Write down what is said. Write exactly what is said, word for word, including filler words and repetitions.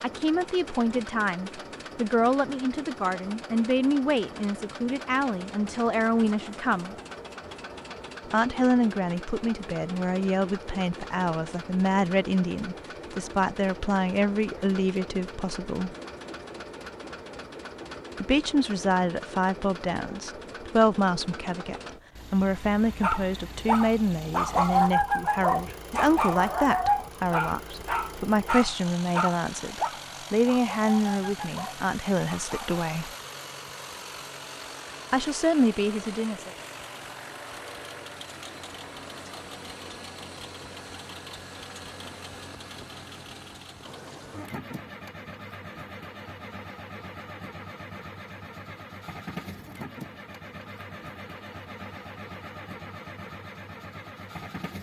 I came at the appointed time. The girl let me into the garden and bade me wait in a secluded alley until Arowhena should come. Aunt Helen and Granny put me to bed, where I yelled with pain for hours like a mad red Indian, despite their applying every alleviative possible. The Beechams resided at Five Bob Downs, twelve miles from Caddagat, and were a family composed of two maiden ladies and their nephew, Harold. His uncle like that, I remarked, but my question remained unanswered. Leaving a hand mirror with me, Aunt Helen had slipped away. I shall certainly be here to dinner, sir.